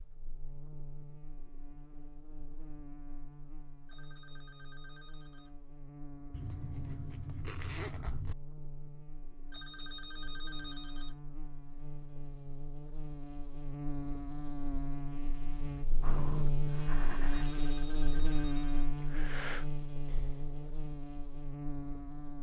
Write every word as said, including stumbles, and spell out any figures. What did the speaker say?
(no speech)